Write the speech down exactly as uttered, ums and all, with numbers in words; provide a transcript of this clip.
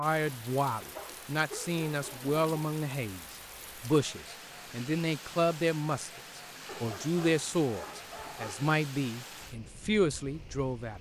Tired Wally, not seeing us well among the haze, bushes, and then they clubbed their muskets, or drew their swords, as might be, and furiously drove at us.